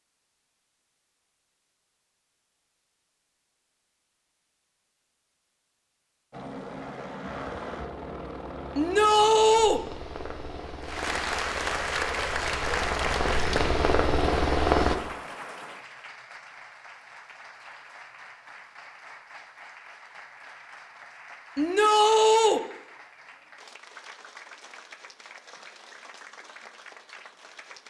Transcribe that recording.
No! No!